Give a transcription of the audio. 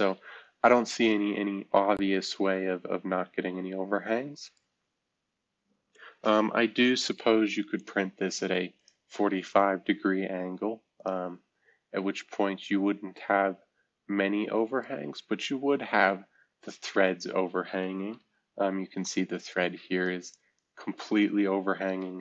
So I don't see any obvious way of not getting any overhangs. I do suppose you could print this at a 45-degree angle, at which point you wouldn't have many overhangs, but you would have the threads overhanging. You can see the thread here is completely overhanging